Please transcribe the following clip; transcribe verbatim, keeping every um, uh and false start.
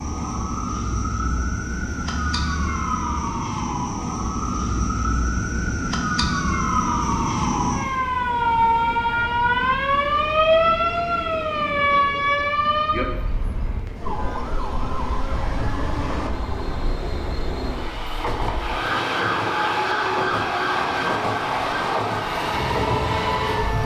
(no speech)